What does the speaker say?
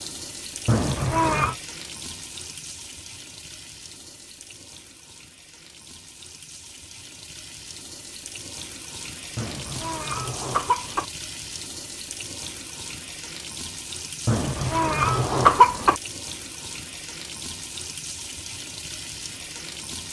(no speech)